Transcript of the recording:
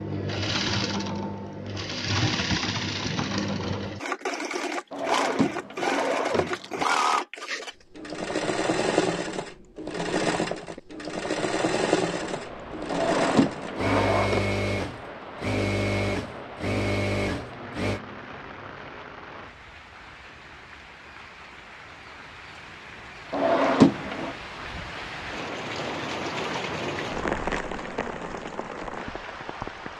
(no speech)